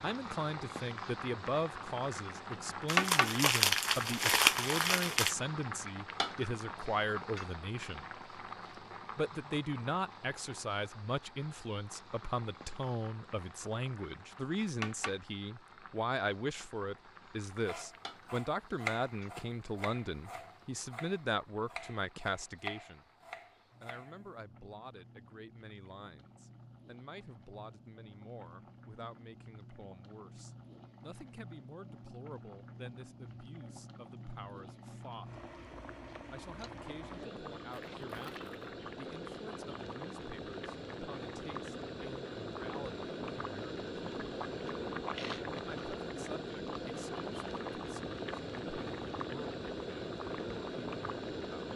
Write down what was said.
I'm inclined to think that the above causes explain the reason of the extraordinary ascendancy it has acquired over the nation, but that they do not exercise much influence upon the tone of its language. The reason, said he, why I wish for it is this. When Dr. Madden came to London, he submitted that work to my castigation, and I remember I blotted a great many lines, and might have blotted many more without making the poem worse. Nothing can be more deplorable than this abuse of the powers of thought. I shall have occasion to point out hereafter the influence of the newspapers upon the taste and morality of the American people. My present subject exclusively concerns the opinion of the world,